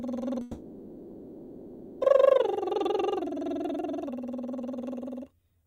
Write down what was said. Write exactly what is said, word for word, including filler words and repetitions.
(no speech)